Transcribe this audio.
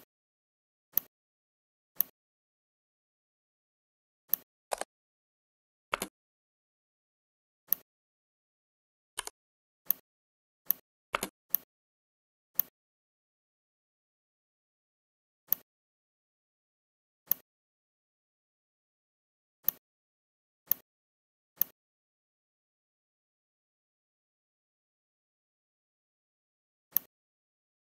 (no speech)